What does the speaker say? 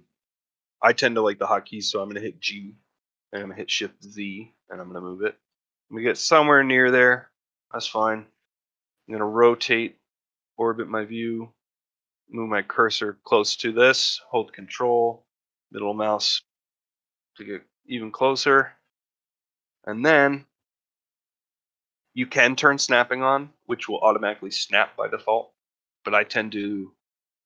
I tend to like the hotkeys, so I'm going to hit G, and I'm going to hit Shift Z, and I'm going to move it. We get somewhere near there. That's fine. I'm going to rotate, orbit my view, move my cursor close to this, hold Control, middle mouse to get even closer. And then you can turn snapping on, which will automatically snap by default, but I tend to